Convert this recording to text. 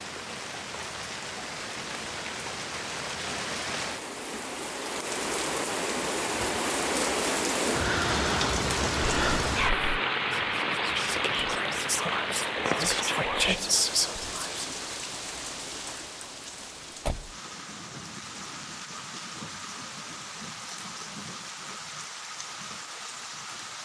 (no speech)